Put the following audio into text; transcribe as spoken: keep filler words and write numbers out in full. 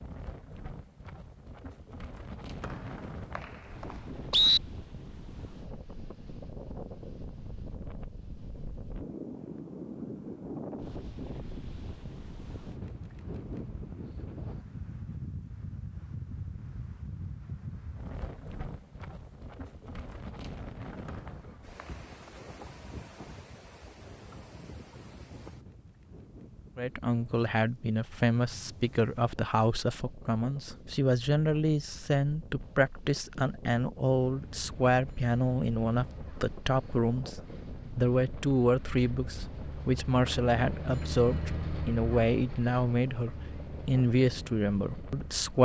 Great-uncle had been a famous Speaker of the House of Commons. She was generally sent to practice on an old square piano in one of the top rooms. There were two or three books which Marcella had absorbed in a way it now made her envious to remember.